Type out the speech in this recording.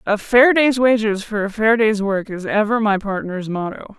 A fair day's wages for a fair day's work is ever my partner's motto.